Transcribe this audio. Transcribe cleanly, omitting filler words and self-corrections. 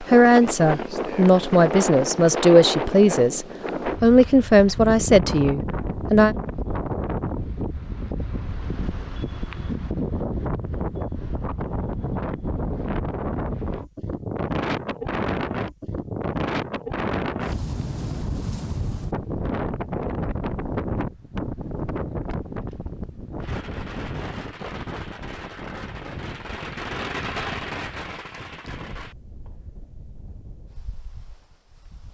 Her answer, "Not my business, must do as she pleases," only confirms what I said to you, and I